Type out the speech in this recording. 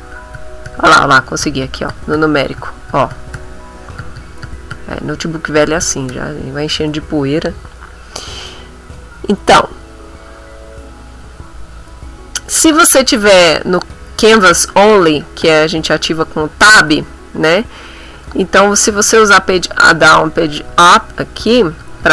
Olha lá, consegui aqui, ó, no numérico, ó. Notebook velho é assim, já vai enchendo de poeira. Então, se você tiver no Canvas Only, que a gente ativa com o Tab, né? Então, se você usar Page Down, Page Up aqui,